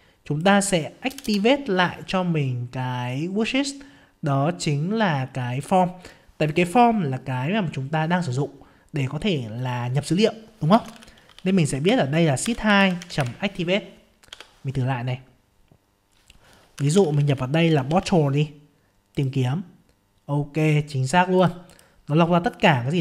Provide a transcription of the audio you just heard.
chúng ta sẽ activate lại cho mình cái worksheet, đó chính là cái form. Tại vì cái form là cái mà chúng ta đang sử dụng để có thể là nhập dữ liệu, đúng không? Nên mình sẽ biết ở đây là sheet2.activate. Mình thử lại này. Ví dụ mình nhập vào đây là bottle đi, tìm kiếm. Ok, chính xác luôn. Nó lọc ra tất cả cái gì